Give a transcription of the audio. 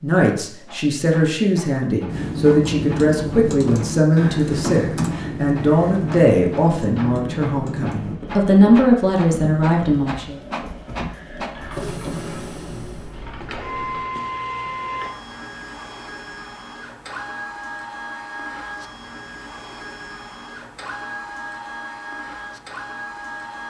Nights, she set her shoes handy so that she could dress quickly when summoned to the sick, and dawn of day often marked her homecoming. Of the number of letters that arrived in Mochi,